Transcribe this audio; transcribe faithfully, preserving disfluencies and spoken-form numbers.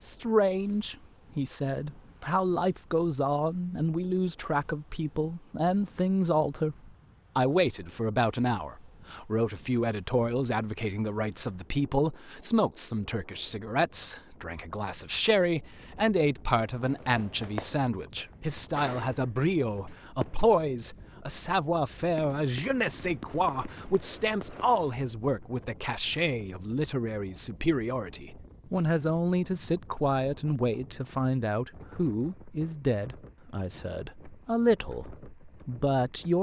"Strange," he said, "how life goes on, and we lose track of people, and things alter." I waited for about an hour, wrote a few editorials advocating the rights of the people, smoked some Turkish cigarettes, drank a glass of sherry, and ate part of an anchovy sandwich. His style has a brio, a poise, a savoir-faire, a je ne sais quoi, which stamps all his work with the cachet of literary superiority. One has only to sit quiet and wait to find out who is dead, I said. A little. But your